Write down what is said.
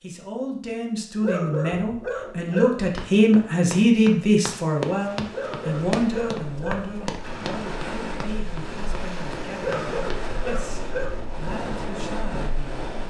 His old dame stood in the meadow and looked at him as he did this for a while, and wondered why her husband was kept. Yes,